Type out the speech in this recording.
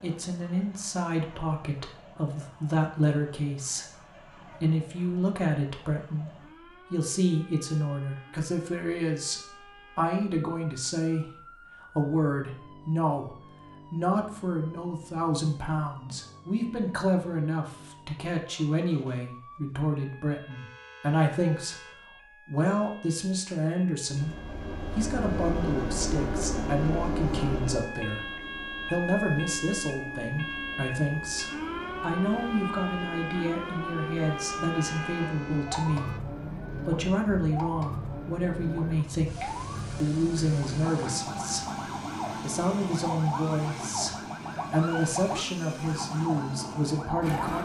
It's in an inside pocket of that letter case. And if you look at it, Breton, you'll see it's in order. Because if there is, I ain't going to say a word. No, not for no £1,000. We've been clever enough to catch you anyway, retorted Breton. And I thinks, well, this Mr. Anderson, he's got a bundle of sticks and walking canes up there. He'll never miss this old thing, I thinks. I know you've got an idea in your heads that isn't favorable to me, but you're utterly wrong, whatever you may think. Losing his nervousness, the sound of his own voice, and the reception of his news was imparting